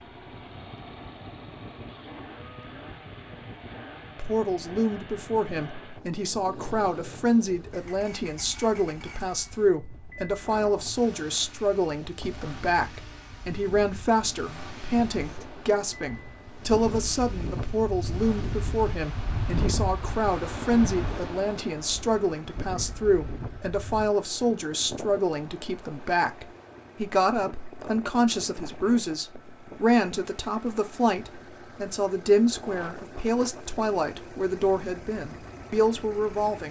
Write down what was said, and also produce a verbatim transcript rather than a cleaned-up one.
Portals loomed before him, and he saw a crowd of frenzied Atlanteans struggling to pass through, and a file of soldiers struggling to keep them back, and he ran faster, panting, gasping, till of a sudden the portals loomed before him, and he saw a crowd of frenzied Atlanteans struggling to pass through, and a file of soldiers struggling to keep them back. He got up, unconscious of his bruises, ran to the top of the flight, and saw the dim square of palest twilight where the door had been. Wheels were revolving.